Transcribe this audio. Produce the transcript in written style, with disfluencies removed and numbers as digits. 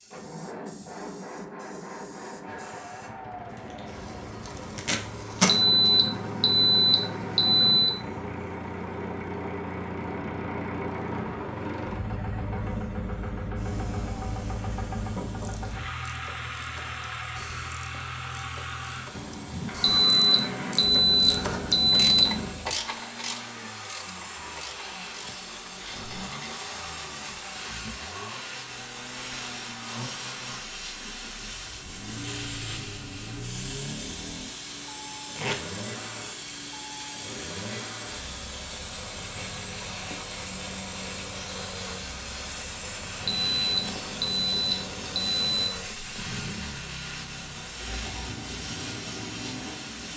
(no speech)